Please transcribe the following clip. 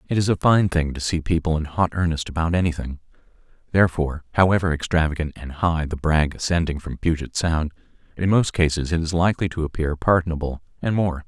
It is a fine thing to see people in hot earnest about anything. Therefore, however extravagant and high the brag ascending from Puget Sound, in most cases it is likely to appear pardonable and more.